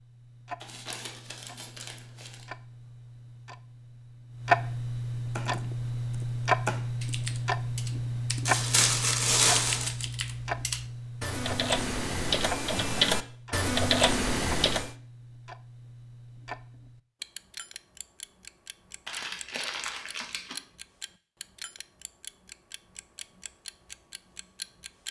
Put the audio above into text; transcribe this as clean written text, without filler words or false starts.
(no speech)